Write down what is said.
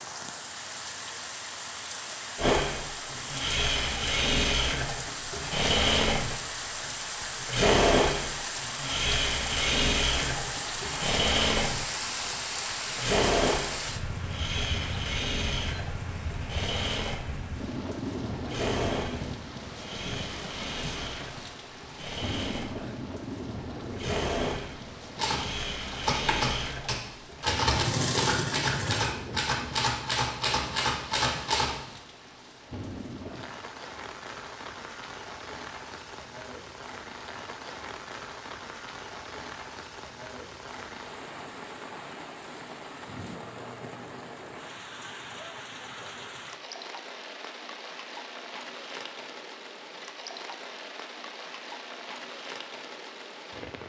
(no speech)